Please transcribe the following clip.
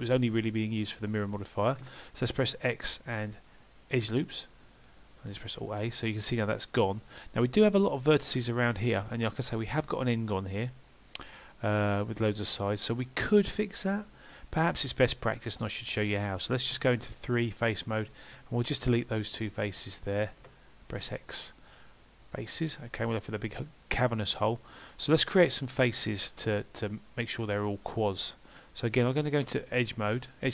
was only really being used for the mirror modifier. So let's press X and edge loops. Let's press Alt A, so you can see now that's gone. Now we do have a lot of vertices around here, and like I say, we have got an n-gon here with loads of sides, so we could fix that. Perhaps it's best practice and I should show you how. So let's just go into 3 face mode, and we'll just delete those 2 faces there. Press X, faces. Okay, we're left with a big cavernous hole. So let's create some faces to make sure they're all quads. So again, I'm going to go into edge